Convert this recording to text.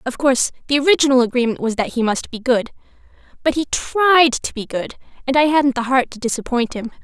Of course, the original agreement was that he must be good. But he tried to be good, and I hadn't the heart to disappoint him.